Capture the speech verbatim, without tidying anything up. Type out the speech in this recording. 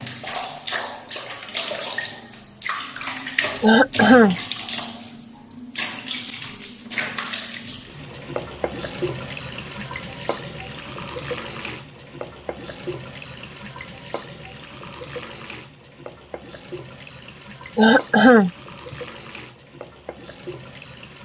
Ahem.